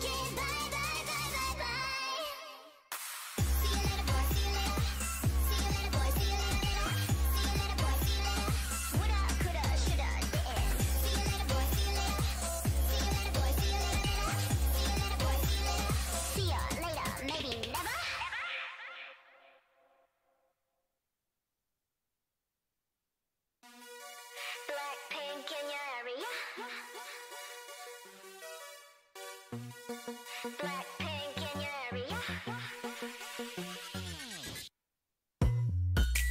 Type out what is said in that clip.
Blackpink in your area.